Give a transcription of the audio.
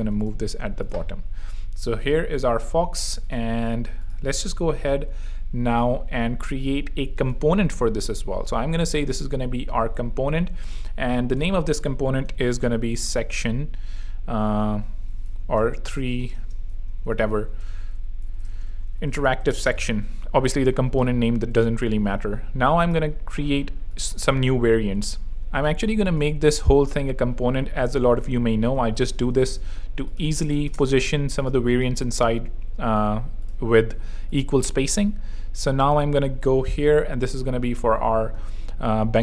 I'm going to move this at the bottom. So here is our Fox, and let's just go ahead now and create a component for this as well. So I'm going to say this is going to be our component, and the name of this component is going to be section or 3 whatever interactive section. Obviously the component name, that doesn't really matter. Now I'm going to create some new variants. I'm actually going to make this whole thing a component. As a lot of you may know, I just do this to easily position some of the variants inside with equal spacing. So now I'm going to go here, and this is going to be for our